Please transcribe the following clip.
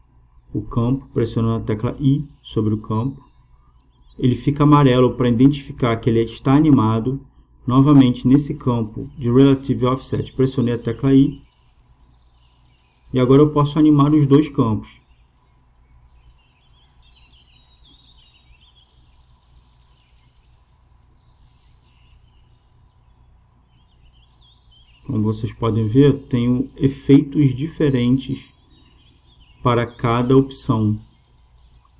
o campo, pressionando a tecla I sobre o campo. Ele fica amarelo para identificar que ele está animado. Novamente, nesse campo de Relative Offset, pressionei a tecla I. E agora eu posso animar os dois campos. Como vocês podem ver, tenho efeitos diferentes para cada opção.